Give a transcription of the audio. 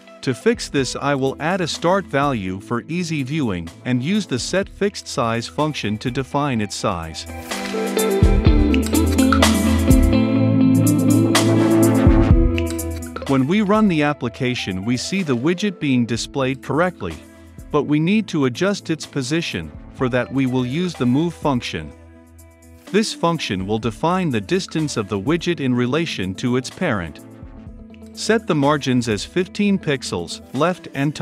To fix this, I will add a start value for easy viewing and use the set fixed size function to define its size. When we run the application, we see the widget being displayed correctly, but we need to adjust its position. For that, we will use the move function. This function will define the distance of the widget in relation to its parent. Set the margins as 15 pixels, left and top.